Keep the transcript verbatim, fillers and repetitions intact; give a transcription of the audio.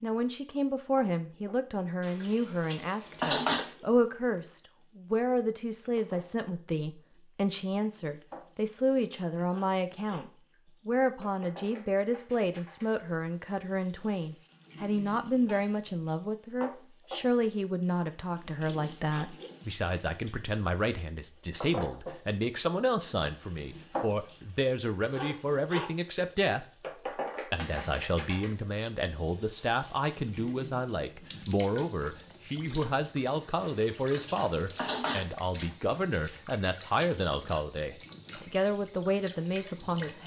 Now when she came before him, he looked on her and knew her, and asked her, O accursed, where are the two slaves I sent with thee? And she answered, They slew each other on my account. Whereupon Ajib bared his blade, and smote her, and cut her in twain. Had he not been very much in love with her, surely he would not have talked to her like that. Besides, I can pretend my right hand is disabled, and make someone else sign for me, for there's a remedy for everything except death. And as I shall be in command and hold the staff, I can do as I like. Moreover, he who has the alcalde for his father, and I'll be governor, and that's higher than alcalde, together with the weight of the mace upon his